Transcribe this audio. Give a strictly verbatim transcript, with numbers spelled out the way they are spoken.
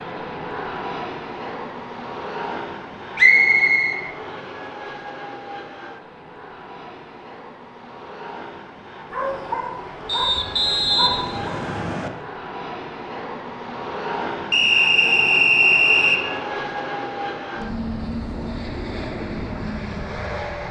(no speech)